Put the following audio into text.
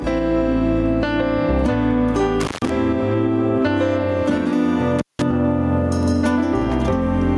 (no speech)